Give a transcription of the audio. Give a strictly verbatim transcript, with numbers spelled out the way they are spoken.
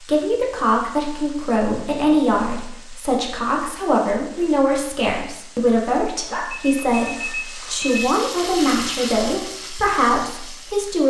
Give me the cock that can crow in any yard. Such cocks, however, we know are scarce. You would avert, he said, to one of a matter though, perhaps his doer